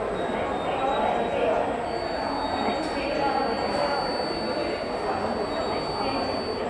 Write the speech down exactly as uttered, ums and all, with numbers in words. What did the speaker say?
(no speech)